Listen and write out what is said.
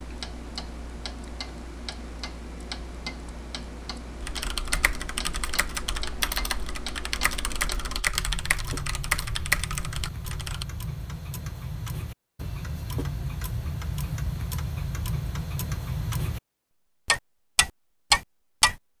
(no speech)